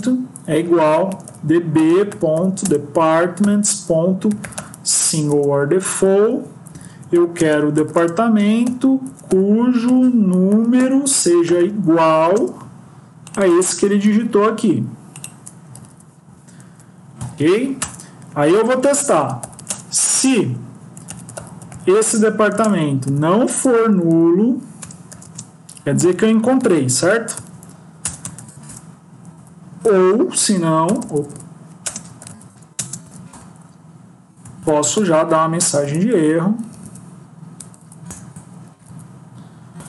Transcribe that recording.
é igual db.departments.singleOrDefault. Eu quero o departamento cujo número seja igual a esse que ele digitou aqui. Ok? Aí eu vou testar. Se esse departamento não for nulo, quer dizer que eu encontrei, certo? Ou, se não, posso já dar uma mensagem de erro.